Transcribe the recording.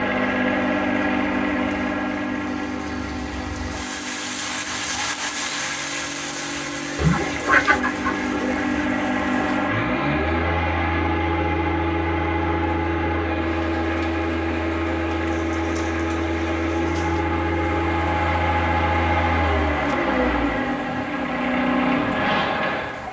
(no speech)